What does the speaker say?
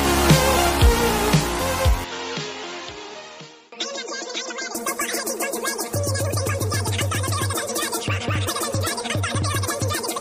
(no speech)